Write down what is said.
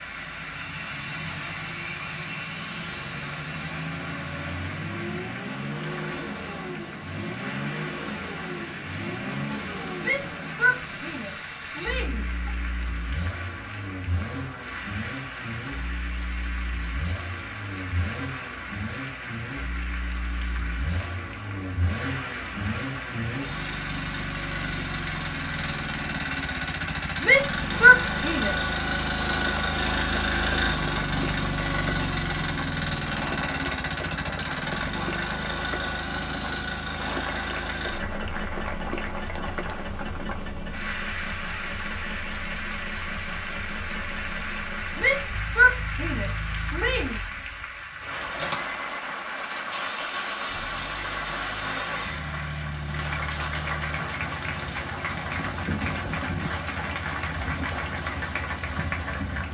Please! Mr. Penis! Mr. Penis, please!